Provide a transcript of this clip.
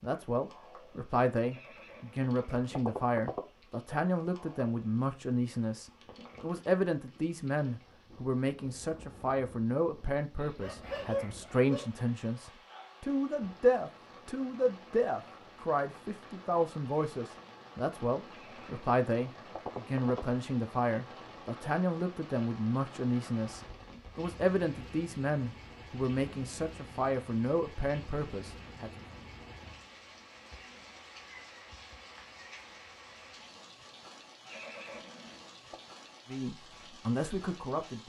"That's well," replied they, again replenishing the fire. D'Artagnan looked at them with much uneasiness. It was evident that these men, who were making such a fire for no apparent purpose, had some strange intentions. "To the death! To the death!" cried 50,000 voices. "That's well," replied they, again replenishing the fire. D'Artagnan looked at them with much uneasiness. It was evident that these men, who were making such a fire for no apparent purpose, had... Unless we could corrupt the